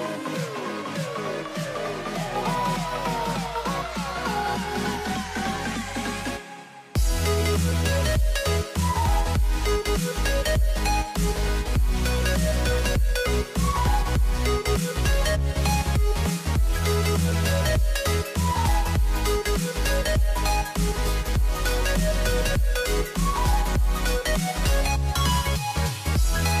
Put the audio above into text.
(no speech)